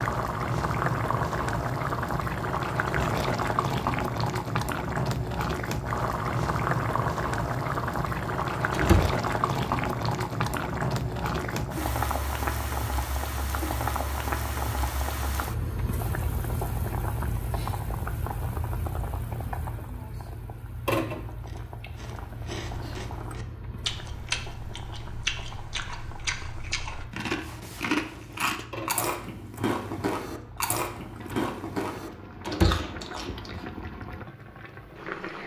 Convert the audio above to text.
(no speech)